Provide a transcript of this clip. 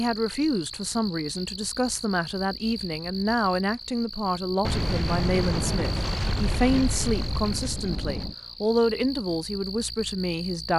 He had refused for some reason to discuss the matter that evening, and now, enacting the part allotted him by Mahlon Smith, he feigned sleep consistently, although at intervals he would whisper to me his doubts